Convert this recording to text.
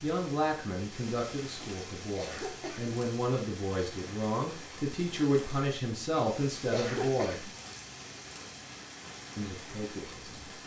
Young Blackman conducted a school for boys, and when one of the boys did wrong, the teacher would punish himself instead of the boy.